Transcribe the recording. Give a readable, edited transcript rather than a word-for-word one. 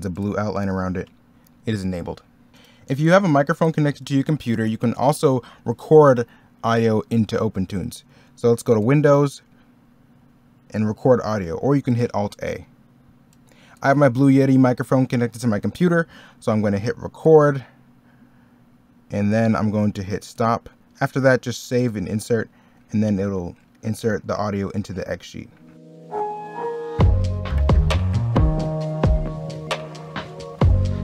the blue outline around it, it is enabled. If you have a microphone connected to your computer, you can also record audio into OpenTunes. So let's go to Windows and record audio, or you can hit Alt-A. I have my Blue Yeti microphone connected to my computer, so I'm going to hit record, and then I'm going to hit stop. After that, just save and insert, and then it'll insert the audio into the X sheet.